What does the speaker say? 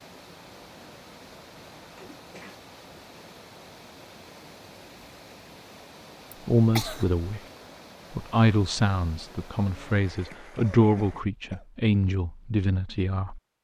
Almost with a whiff. What idle sounds the common phrases adorable creature, angel, divinity are.